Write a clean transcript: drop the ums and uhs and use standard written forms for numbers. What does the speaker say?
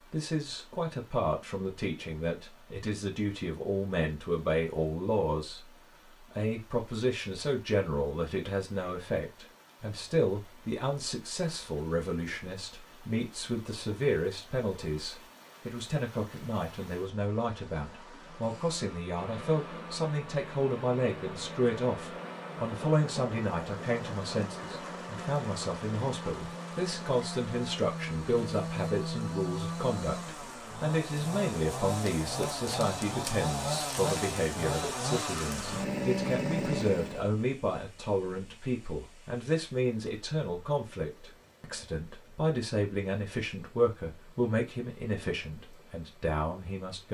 This is quite apart from the teaching that it is the duty of all men to obey all laws, a proposition so general that it has no effect, and still the unsuccessful revolutionist meets with the severest penalties. It was 10 o'clock at night and there was no light about. While crossing the yard I felt something take hold of my leg and screw it off. On the following Sunday night I came to my senses and found myself in the hospital. This constant instruction builds up habits and rules of conduct, and it is mainly upon these that society depends for the behaviour of its citizens. It can be preserved only by a tolerant people, and this means eternal conflict. Accident, by disabling an efficient worker, will make him inefficient, and down he must go.